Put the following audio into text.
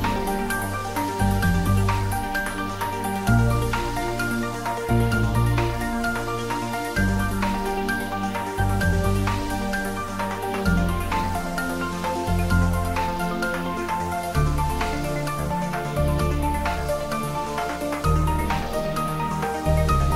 (no speech)